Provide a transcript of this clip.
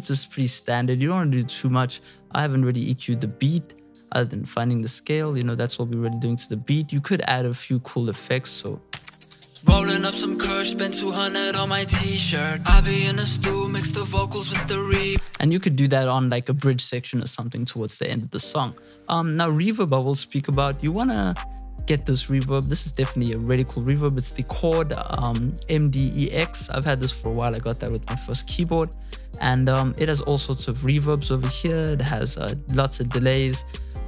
just pretty standard. You don't want to do too much. I haven't really EQ'd the beat other than finding the scale. You know, that's what we're really doing to the beat. You could add a few cool effects, so. Rolling up some kush, spent 200 on my t-shirt. I be in a stew, mix the vocals with the reverb. And you could do that on like a bridge section or something towards the end of the song. Now reverb I will speak about. You wanna get this reverb. This is definitely a really cool reverb. It's the Chord MDEX. I've had this for a while. I got that with my first keyboard. And it has all sorts of reverbs over here. It has lots of delays.